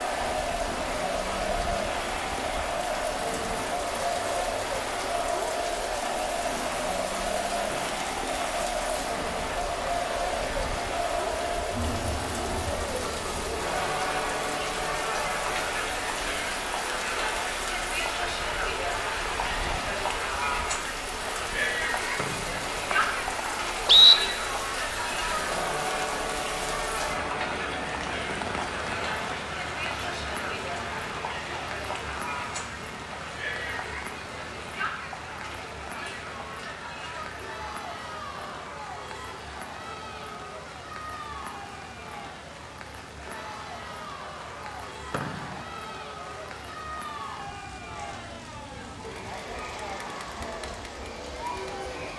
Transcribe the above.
(no speech)